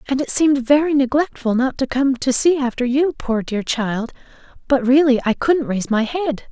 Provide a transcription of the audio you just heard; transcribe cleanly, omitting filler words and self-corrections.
and it seemed very neglectful not to come to see after you, poor dear child, but really I couldn't raise my head.